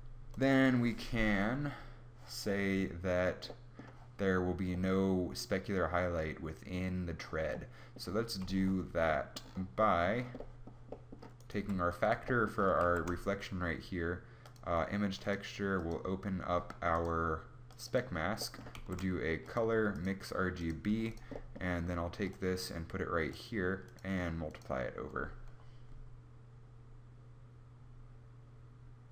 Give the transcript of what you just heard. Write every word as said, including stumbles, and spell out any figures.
Then we can say that there will be no specular highlight within the tread. So let's do that by taking our factor for our reflection right here, uh, image texture, we'll open up our spec mask, we'll do a color mix R G B, and then I'll take this and put it right here and multiply it over.